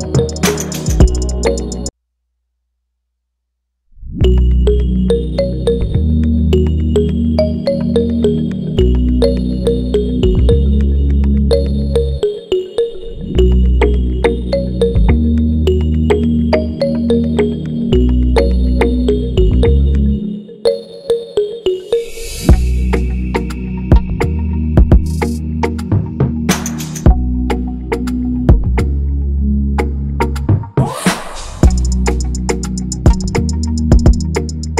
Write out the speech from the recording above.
(no speech)